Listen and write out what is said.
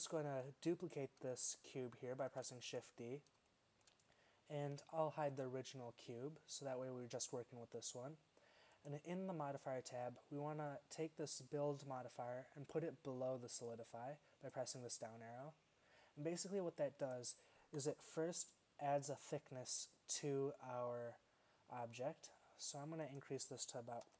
just going to duplicate this cube here by pressing Shift-D, and I'll hide the original cube, so that way we're just working with this one. And in the modifier tab, we want to take this build modifier and put it below the solidify by pressing this down arrow. And basically what that does is it first adds a thickness to our object. So I'm going to increase this to about